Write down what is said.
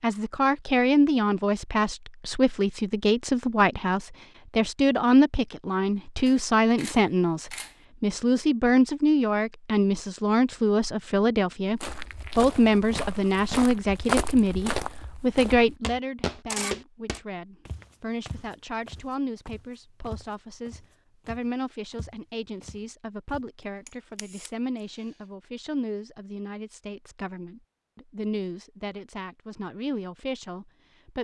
As the car carrying the envoys passed swiftly through the gates of the White House, there stood on the picket line 2 silent sentinels, Miss Lucy Burns of New York and Mrs. Lawrence Lewis of Philadelphia, both members of the National Executive Committee, with a great lettered banner which read, "Furnished without charge to all newspapers, post offices, government officials, and agencies of a public character for the dissemination of official news of the United States government." The news that its act was not really official, but